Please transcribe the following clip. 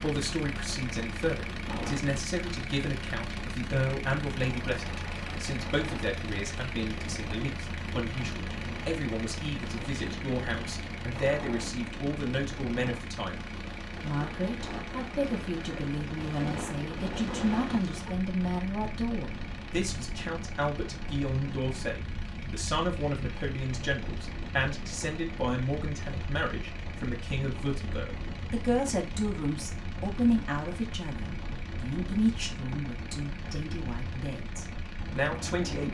Before the story proceeds any further, it is necessary to give an account of the Earl and of Lady Blessington, since both of their careers had been, to say the least, unusual. Everyone was eager to visit your house, and there they received all the notable men of the time. Margaret, I beg of you to believe me when I say that you do not understand the matter at all. This was Count Albert Guillaume d'Orsay, the son of one of Napoleon's generals, and descended by a Morganatic marriage from the King of Württemberg. The girls had 2 rooms opening out of each other, and in each room were 2 dainty white beds. Now 28